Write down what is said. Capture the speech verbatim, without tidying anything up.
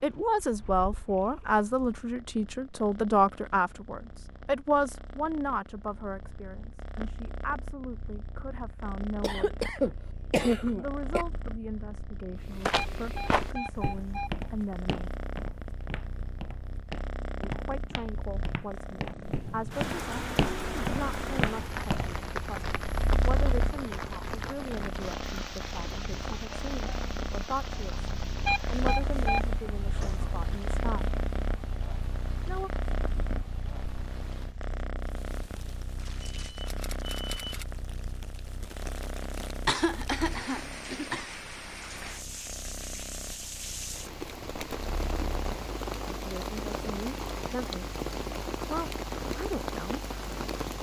It was as well, for, as the literature teacher told the doctor afterwards, it was one notch above her experience, and she absolutely could have found no words. The result of the investigation was perfectly consoling and then amazing. And quite tranquil once more. As for herself, she did not pay much attention to the question whether the chimney top was really in the direction of the cabin that she had seen, or thought she had seen, and whether the moon had been in the same spot in the sky. No. Well, I don't know.